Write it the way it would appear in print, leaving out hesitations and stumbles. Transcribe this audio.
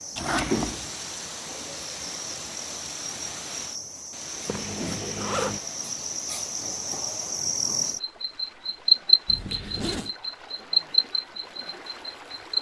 (no speech)